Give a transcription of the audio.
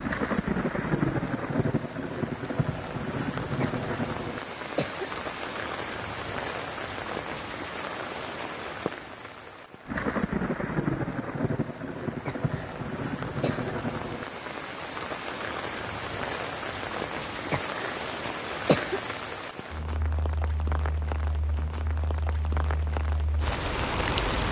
(no speech)